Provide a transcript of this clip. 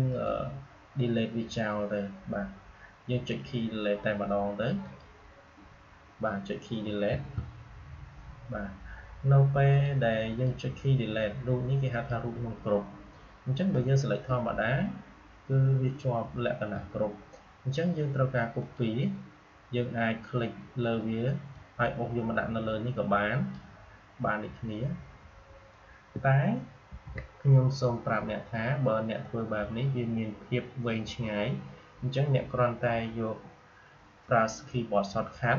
delete video rồi bạn nhưng trước khi delete tại bản đòn tới bạn trước khi delete bạn nâu pe để nhưng trước khi delete luôn những cái hạt rút một group chắc bây giờ sẽ lại thoa mà đá cứ video lại là group chắc dương trao cả copy dương ai click lơ vía ai ôm vô mà đặt nó lên như cả bán định nghĩa tái nhưng xong phạm nẹ thá bờ nẹ vừa bạc ní vì miền hiệp vệnh ngái chắc nẹ con tay vô press keyboard shortcut